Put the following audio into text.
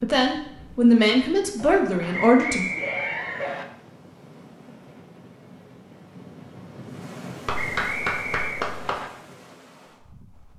But then, when the man commits burglary in order to...